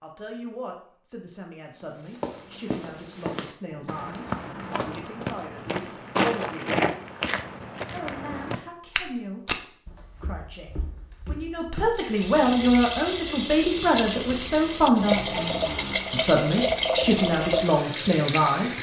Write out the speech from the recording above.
"I'll tell you what," said the Samiad suddenly, shooting out its long snail's eyes, "I'm getting tired of you, all of you." "Oh, Lamb, how can you?" cried Jane, "when you know perfectly well you're our own little baby brother that we're so fond of." And suddenly shooting out its long snail's eyes,